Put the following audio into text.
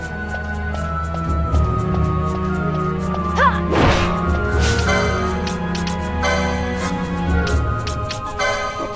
(no speech)